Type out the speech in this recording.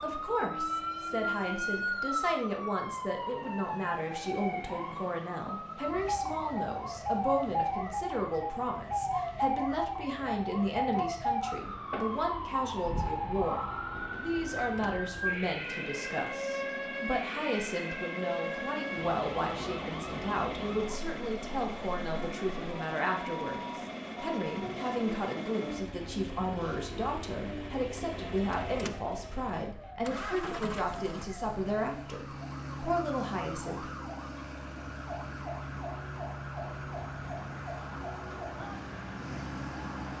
"Of course," said Hyacinth, deciding at once that it would not matter if she only told Coronel. Henry Smallnose, a bowman of considerable promise, had been left behind in the enemy's country, the one casualty of war. "These are matters for men to discuss." But Hyacinth would know quite well why she had been sent out, and would certainly tell Coronel the truth of the matter afterwards. Henry, having caught a glimpse of the chief armourer's daughter, had accepted without any false pride, and had frequently dropped in to supper thereafter. Poor little Hyacinth!